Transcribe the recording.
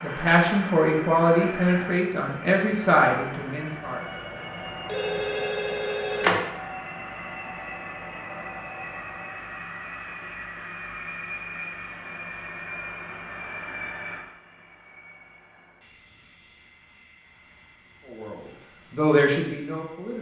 The passion for equality penetrates on every side into men's hearts. World, though there should be no political